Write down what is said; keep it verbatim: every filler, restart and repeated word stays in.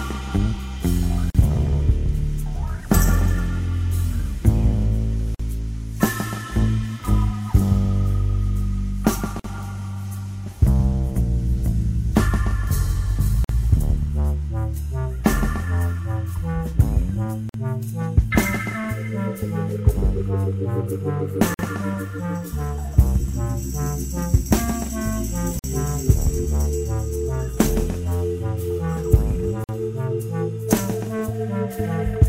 (no speech)